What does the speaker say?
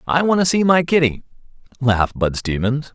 I want to see my kitty. Laugh, Bud Stevens.